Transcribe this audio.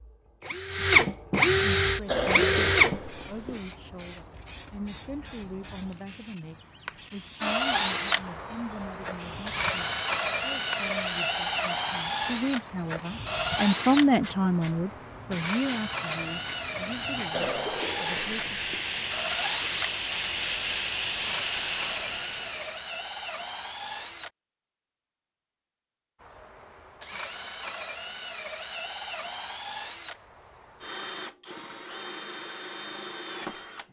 Precisely. Overreach showed up, and a central rib on the back of the neck was found and had an emblematic magnetic mark corresponding with Jackson's path. He went, however, and from that time onward, for year after year, lived the life of a person.